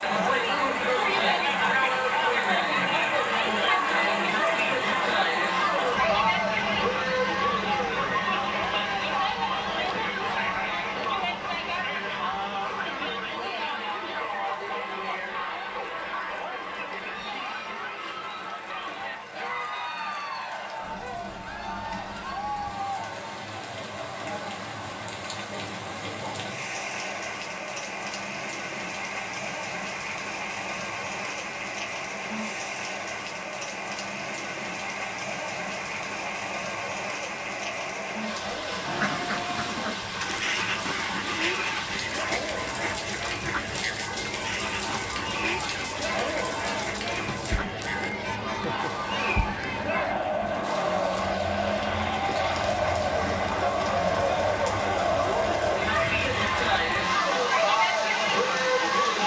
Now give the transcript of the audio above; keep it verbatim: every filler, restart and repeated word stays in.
(no speech)